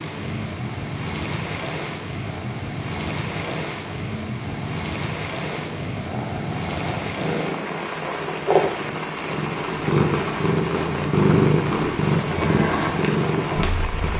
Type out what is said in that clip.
(no speech)